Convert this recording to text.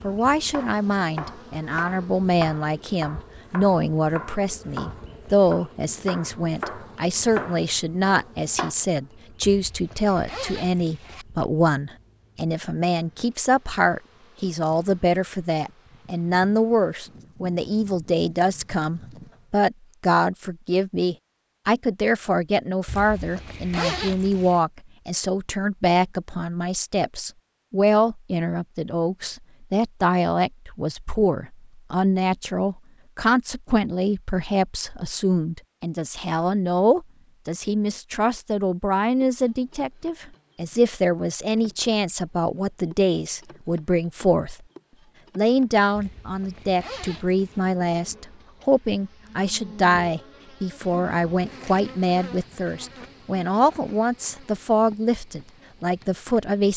For why should I mind an honorable man like him knowing what oppressed me, though, as things went, I certainly should not, as he said, choose to tell it to any but one? And if a man keeps up heart, he's all the better for that, and none the worse when the evil day does come. But, God forgive me! I could therefore get no farther in my gloomy walk, and so turned back upon my steps. "Well," interrupted Oakes, "that dialect was poor, unnatural, consequently perhaps assumed. And does Hallen know? Does he mistrust that O'Brien is a detective? As if there was any chance about what the days would bring forth." Laying down on the deck to breathe my last, hoping I should die before I went quite mad with thirst, when all at once the fog lifted like the foot of a